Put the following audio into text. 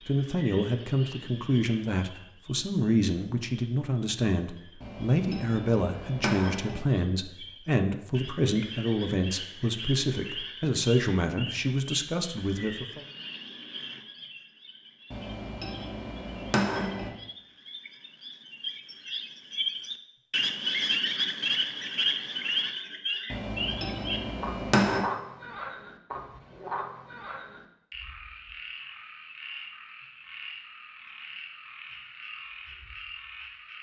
for Nathaniel had come to the conclusion that, for some reason which he did not understand, Lady Arabella had changed her plans, and, for the present at all events, was pacific. As a social matter, she was disgusted with her for